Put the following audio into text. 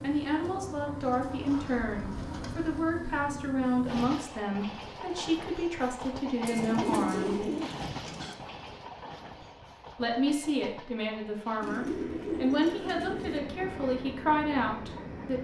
And the animals loved Dorothy in turn, for the word passed around amongst them that she could be trusted to do them no harm. "Let me see it," demanded the farmer, and when he had looked at it carefully, he cried out,